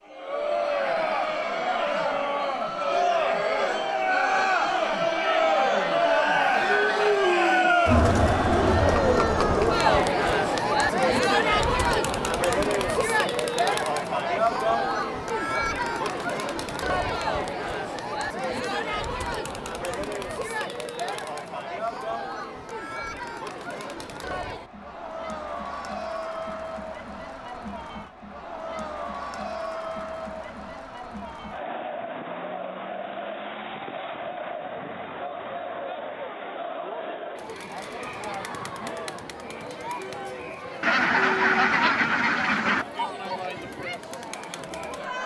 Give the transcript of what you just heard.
(no speech)